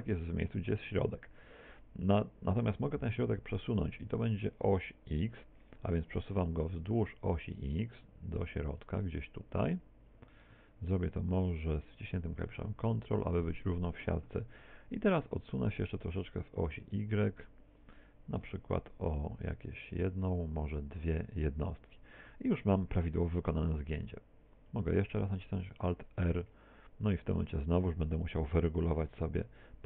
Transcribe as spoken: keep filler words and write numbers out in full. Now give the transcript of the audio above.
jest w miejscu, gdzie jest środek. Na, natomiast mogę ten środek przesunąć i to będzie oś X, a więc przesuwam go wzdłuż osi X do środka, gdzieś tutaj. Zrobię to może z wciśniętym klawiszem Ctrl, aby być równo w siatce. I teraz odsunę się jeszcze troszeczkę z osi Y, na przykład o jakieś jedną, może dwie jednostki. I już mam prawidłowo wykonane zgięcie. Mogę jeszcze raz nacisnąć Alt R, no i w tym momencie znowuż będę musiał wyregulować sobie